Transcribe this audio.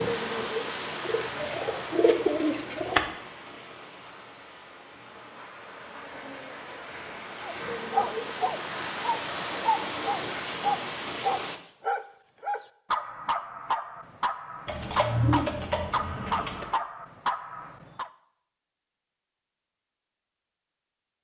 (no speech)